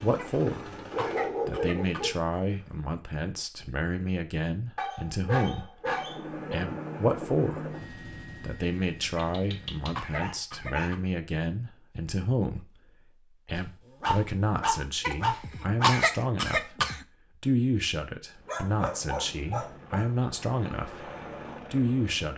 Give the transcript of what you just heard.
What for? That they may try a month hence to marry me again? And to whom? And what for? That they may try a month hence to marry me again? And to whom? And but I cannot, said she, I am not strong enough. Do you shut it. But not, said she, I am not strong enough. Do you shut it.